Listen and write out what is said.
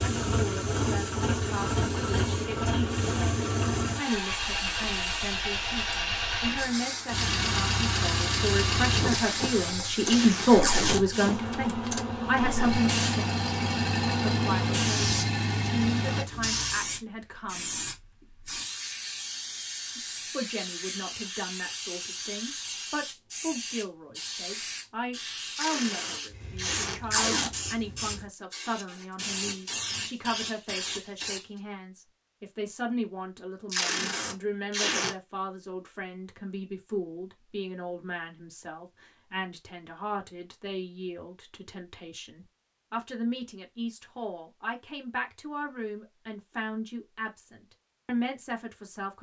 and the whole of the first past the village to get tea for the day. Tiny Mr. Companion plenty of people. In her immense effort to calm control, for repression of her feelings, she even thought that she was going to faint. I had something to say, but quietly she knew that the time for action had come. For Jemmy would not have done that sort of thing, but for Gilroy's sake, I'll never refuse the child. Annie flung herself suddenly on her knees. She covered her face with her shaking hands. If they suddenly want a little money and remember that their father's old friend can be befooled, being an old man himself, and tender-hearted, they yield to temptation. After the meeting at East Hall, I came back to our room and found you absent. An immense effort for self